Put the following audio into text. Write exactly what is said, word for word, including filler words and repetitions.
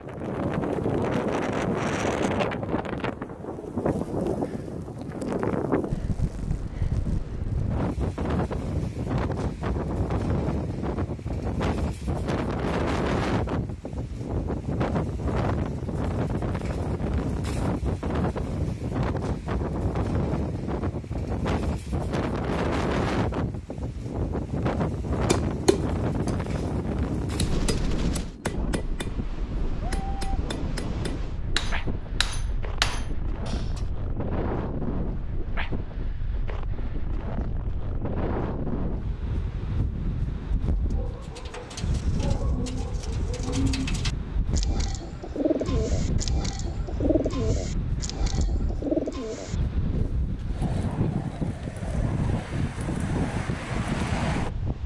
(no speech)